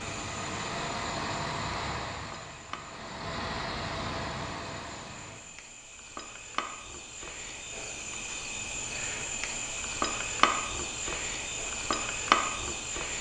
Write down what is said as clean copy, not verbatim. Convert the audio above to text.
(no speech)